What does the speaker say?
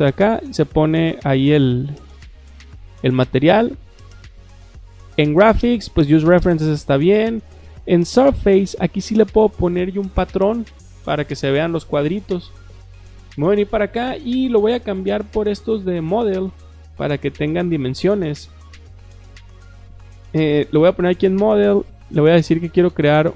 de acá, se pone ahí el material. En Graphics, pues Use References está bien. En Surface, aquí sí le puedo poner yo un patrón para que se vean los cuadritos. Me voy a venir para acá y lo voy a cambiar por estos de Model para que tengan dimensiones. Lo voy a poner aquí en Model. Le voy a decir que quiero crear